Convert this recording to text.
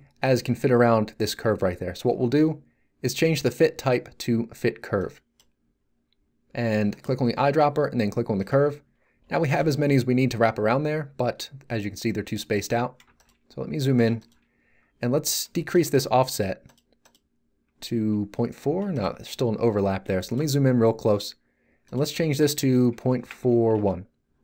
as can fit around this curve right there. So what we'll do is change the fit type to fit curve. And click on the eyedropper and then click on the curve. Now we have as many as we need to wrap around there, but as you can see, they're too spaced out. So let me zoom in and let's decrease this offset to 0.4. No, there's still an overlap there. So let me zoom in real close and let's change this to 0.41.